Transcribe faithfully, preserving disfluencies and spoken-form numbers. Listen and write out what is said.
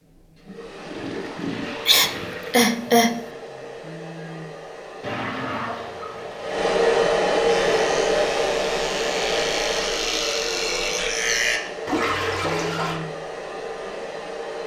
Eh eh.